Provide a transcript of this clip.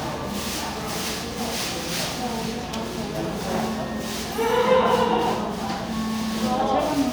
(no speech)